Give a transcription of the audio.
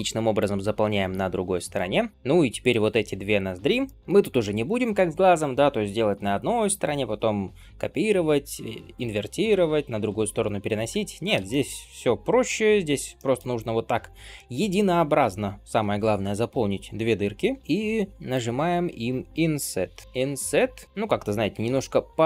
Личным образом заполняем на другой стороне. Ну и теперь вот эти две ноздри мы тут уже не будем как с глазом, да, то есть делать на одной стороне, потом копировать, инвертировать, на другую сторону переносить. Нет, здесь все проще, здесь просто нужно вот так единообразно, самое главное, заполнить две дырки и нажимаем им Inset. Inset, ну как-то, знаете, немножко